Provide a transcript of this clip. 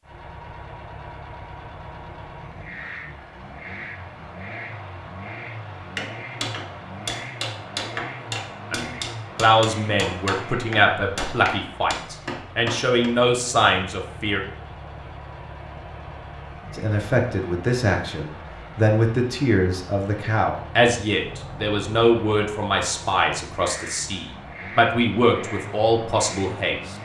Klau's men were putting up a plucky fight and showing no signs of fear. Unaffected with this action than with the tears of the cow. As yet, there was no word from my spies across the sea, but we worked with all possible haste.